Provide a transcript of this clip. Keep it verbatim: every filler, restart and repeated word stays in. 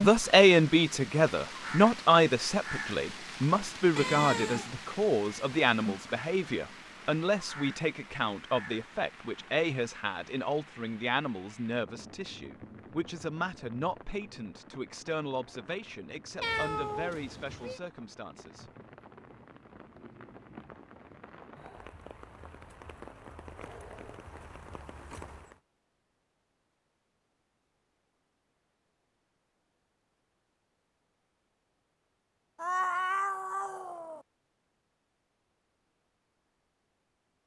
Thus A and B together, not either separately, must be regarded as the cause of the animal's behaviour, unless we take account of the effect which A has had in altering the animal's nervous tissue, which is a matter not patent to external observation except under very special circumstances.